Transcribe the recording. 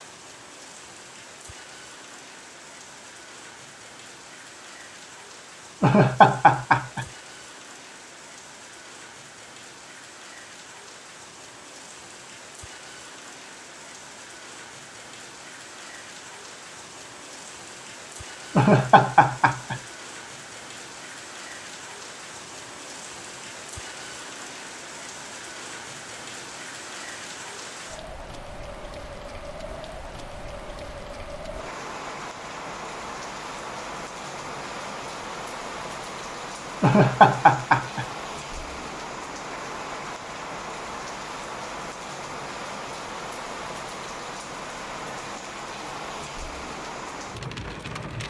(no speech)